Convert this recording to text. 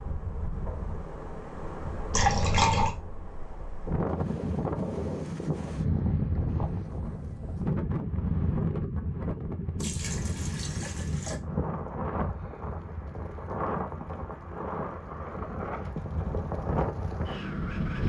(no speech)